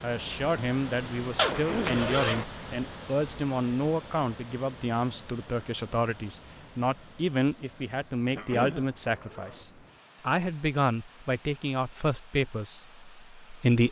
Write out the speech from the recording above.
I assured him that we were still enduring and urged him on no account to give up the arms to the Turkish authorities, not even if we had to make the ultimate sacrifice. I had begun by taking out first papers. In the